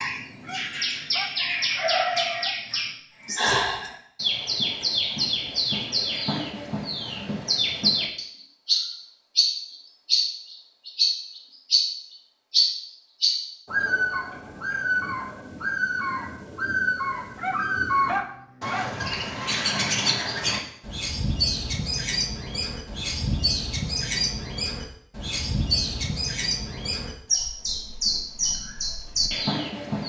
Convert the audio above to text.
(no speech)